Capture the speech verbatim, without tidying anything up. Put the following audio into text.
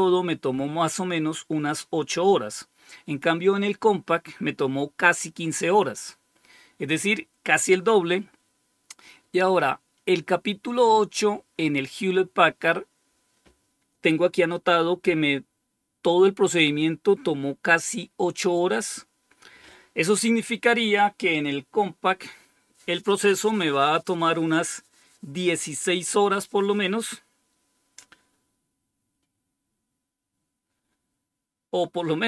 me tomó más o menos unas ocho horas. En cambio en el Compact me tomó casi quince horas. Es decir, casi el doble. Y ahora, el capítulo ocho en el Hewlett Packard, tengo aquí anotado que me, todo el procedimiento tomó casi ocho horas. Eso significaría que en el Compact el proceso me va a tomar unas dieciséis horas por lo menos. O por lo menos